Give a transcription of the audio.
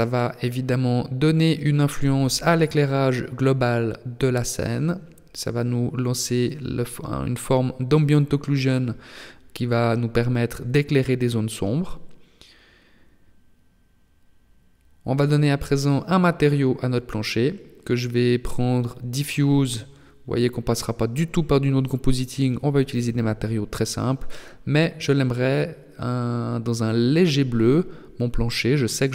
Ça va évidemment donner une influence à l'éclairage global de la scène. Ça va nous lancer une forme d'ambient occlusion qui va nous permettre d'éclairer des zones sombres. On va donner à présent un matériau à notre plancher que je vais prendre diffuse. Vous voyez qu'on ne passera pas du tout par du node compositing, on va utiliser des matériaux très simples, mais je l'aimerais dans un léger bleu, mon plancher. Je sais que